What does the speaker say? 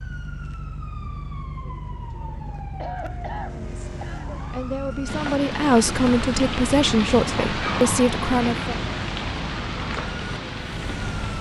And there will be somebody else coming to take possession shortly. Received crown of